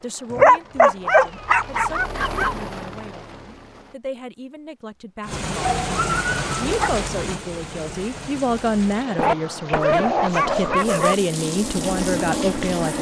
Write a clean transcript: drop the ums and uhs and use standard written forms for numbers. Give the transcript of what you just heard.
Their sorority enthusiasm had so completely run away with them that they had even neglected basketball. You folks are equally guilty. You've all gone mad over your sorority and left Hippie and Reddy and me to wander about Oakdale like